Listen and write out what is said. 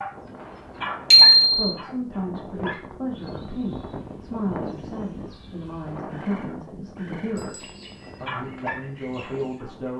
Both sometimes produce pleasure or pain, smiles or sadness in the minds of the participants and the hearer. That means you'll feel bestowed.